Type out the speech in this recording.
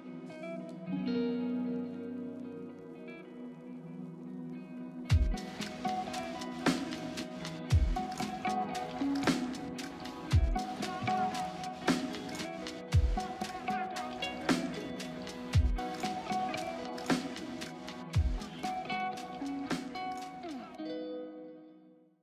(no speech)